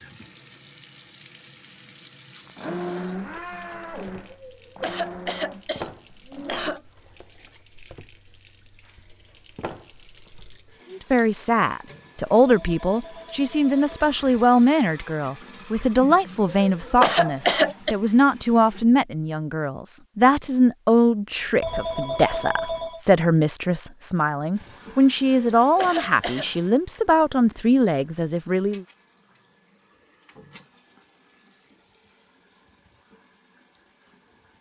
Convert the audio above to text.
Very sad. To older people, she seemed an especially well-mannered girl, with a delightful vein of thoughtfulness that was not too often met in young girls. "That is an old trick of Fidessa," said her mistress, smiling. "When she is at all unhappy, she limps about on 3 legs as if really..."